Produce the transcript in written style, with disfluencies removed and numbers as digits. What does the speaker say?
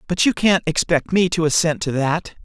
But you can't expect me to assent to that.